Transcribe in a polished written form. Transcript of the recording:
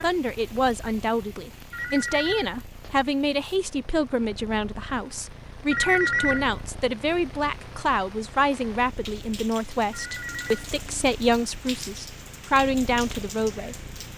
thunder it was undoubtedly, and Diana, having made a hasty pilgrimage around the house, returned to announce that a very black cloud was rising rapidly in the northwest, with thick-set young spruces crowding down to the roadway.